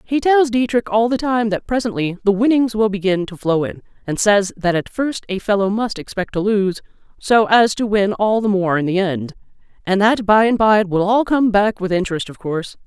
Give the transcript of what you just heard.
He tells Dietrich all the time that presently the winnings will begin to flow in, and says that at first a fellow must expect to lose, so as to win all the more in the end, and that by and by it will all come back with interest, of course.